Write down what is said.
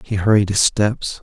He hurried his steps,